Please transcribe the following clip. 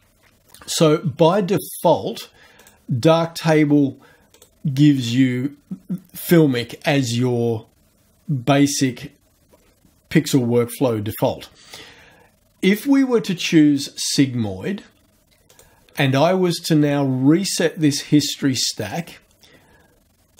So by default, Darktable gives you Filmic as your basic pixel workflow default. If we were to choose Sigmoid, and I was to now reset this history stack,